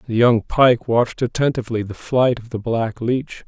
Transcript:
The young pike watched attentively the flight of the black leech.